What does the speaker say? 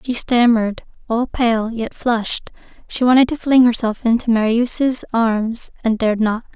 She stammered, all pale yet flushed. She wanted to fling herself into Marius' arms and dared not.